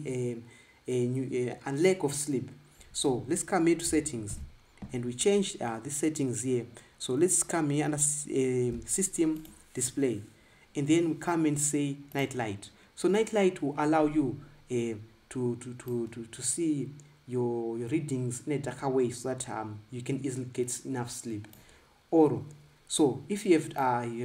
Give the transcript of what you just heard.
and lack of sleep. So let's come here to settings, and we change the settings here. So let's come here under system display, and then we come and say night light. So night light will allow you to see your readings in a darker way, so that you can easily get enough sleep. Or so if you have